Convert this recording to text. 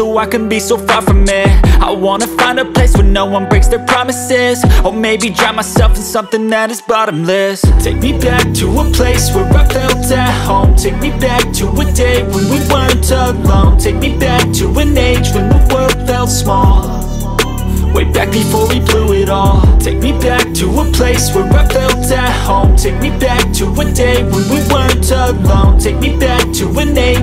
I can be so far from it. I wanna find a place where no one breaks their promises, or maybe drown myself in something that is bottomless. Take me back to a place where I felt at home. Take me back to a day when we weren't alone. Take me back to an age when the world felt small, way back before we blew it all. Take me back to a place where I felt at home. Take me back to a day when we weren't alone. Take me back to an age